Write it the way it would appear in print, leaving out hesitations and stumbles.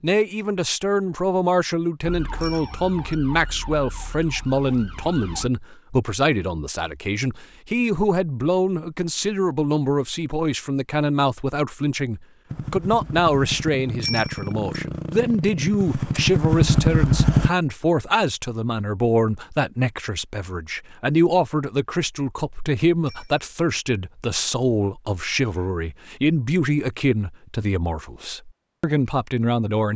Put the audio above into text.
nay, even the stern Provost-Marshal Lieutenant Colonel Tomkin Maxwell Frenchmullen Tomlinson, who presided on the sad occasion, he who had blown a considerable number of sepoys from the cannon mouth without flinching, could not now restrain his natural emotion. Then did you, chivalrous Terence, hand forth as to the manner born that nectarous beverage, and you offered the crystal cup to him that thirsted the soul of chivalry, in beauty akin to the immortals. Morgan popped in round the door,